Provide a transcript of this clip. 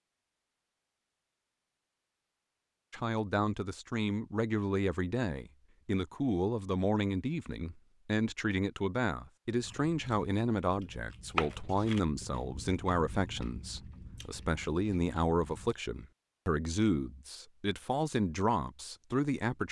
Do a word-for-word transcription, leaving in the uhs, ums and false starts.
Child down to the stream regularly every day, in the cool of the morning and evening, and treating it to a bath. It is strange how inanimate objects will twine themselves into our affections, especially in the hour of affliction. Her exudes, it falls in drops through the aperture